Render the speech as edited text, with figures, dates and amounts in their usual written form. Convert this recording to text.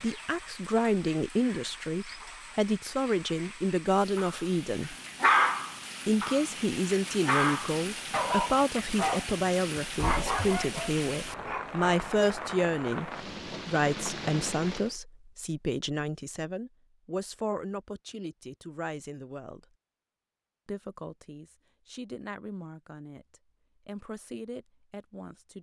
The axe-grinding industry had its origin in the Garden of Eden. In case he isn't in when you call, a part of his autobiography is printed here. My first yearning, writes M. Santos, see page 97, was for an opportunity to rise in the world. Difficulties, she did not remark on it, and proceeded at once to